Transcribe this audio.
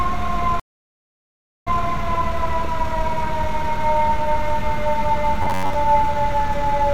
(no speech)